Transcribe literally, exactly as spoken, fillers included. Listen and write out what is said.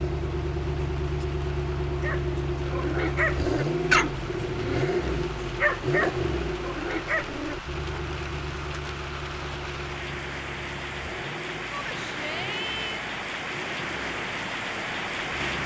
(no speech)